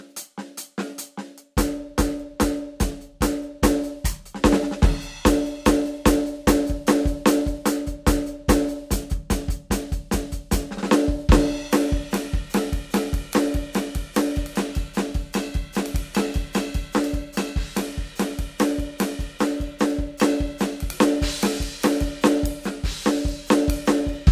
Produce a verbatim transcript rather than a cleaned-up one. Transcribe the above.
(no speech)